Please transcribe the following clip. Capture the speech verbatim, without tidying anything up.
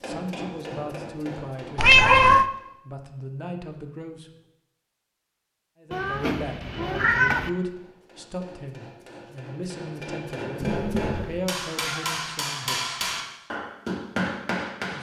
Sancho was about to reply to it, but the Knight of the Groves, either very bad or good, stopped him, and listening attentively, the pair heard him saying this.